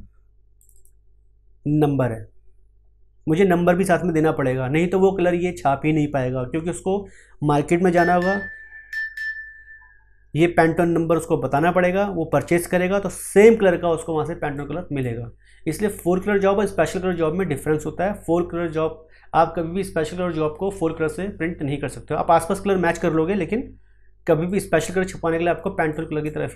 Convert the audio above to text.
Number है, मुझे number भी साथ में देना पड़ेगा, नहीं तो वो कलर ये छाप ही नहीं पाएगा, क्योंकि उसको मार्केट में जाना होगा, ये पैंटोन नंबर उसको बताना पड़ेगा, वो परचेस करेगा तो सेम कलर का उसको वहाँ से पैंटोन कलर मिलेगा। इसलिए 4 कलर जॉब और स्पेशल कलर जॉब में डिफरेंस होता है। 4 कलर जॉब आप कभी भी स्पेशल कलर जॉब को 4 कलर से प्रिंट नहीं कर सकते हो। आप आसपास कलर मैच कर लोगे, लेकिन कभी भी स्पेशल कलर छुपाने के लिए आपको पैंटोन कलर की तरफ